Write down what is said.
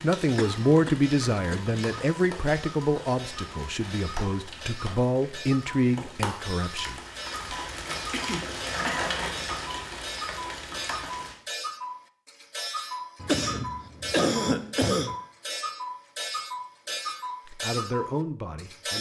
Nothing was more to be desired than that every practicable obstacle should be opposed to cabal, intrigue, and corruption. Out of their own body